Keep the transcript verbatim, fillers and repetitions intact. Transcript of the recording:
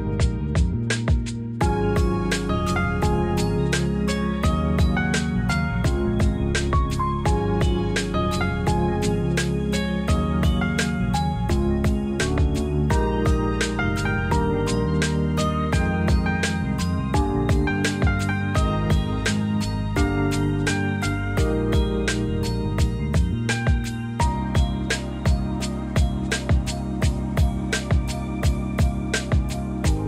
(no speech)